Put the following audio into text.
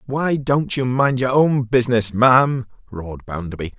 "Why don't you mind your own business, ma'am?" roared Bounderby.